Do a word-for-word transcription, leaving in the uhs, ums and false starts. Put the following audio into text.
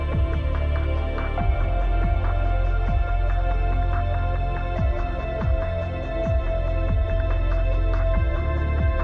(no speech)